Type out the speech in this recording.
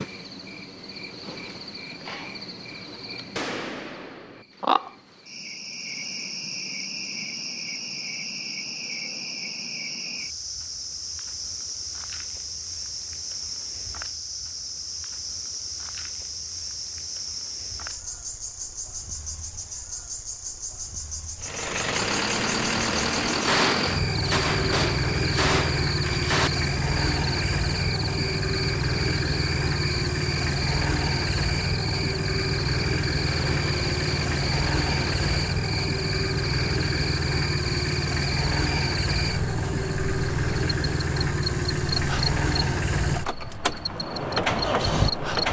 (no speech)